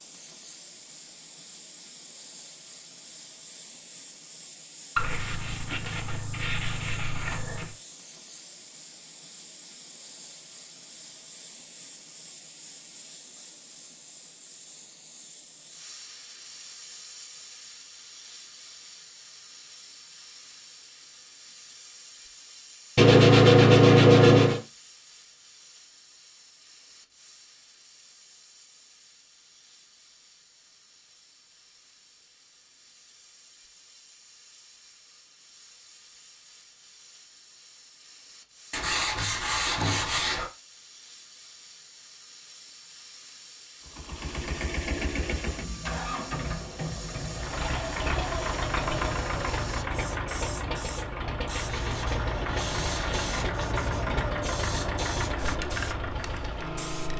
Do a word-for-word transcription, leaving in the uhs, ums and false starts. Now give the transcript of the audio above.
(no speech)